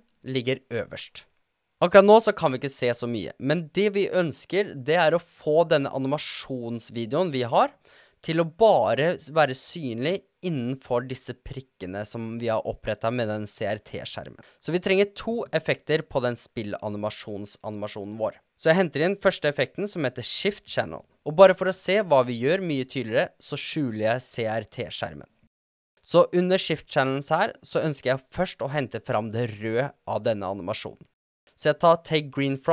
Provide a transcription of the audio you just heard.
ligger øverst. Akkurat nå så kan vi ikke se så mye, men det vi ønsker, det å få denne animasjonsvideoen vi har, til å bare være synlig innenfor disse prikkene som vi har opprettet med den CRT-skjermen. Så vi trenger 2 effekter på den spillanimasjonen vår. Så jeg henter inn første effekten som heter Shift Channel. Og bare for å se hva vi gjør mye tydeligere, så skjuler jeg CRT-skjermen. Så under Shift Channels her, så ønsker jeg først å hente fram det røde av denne animasjonen. Så jeg tar Take Green From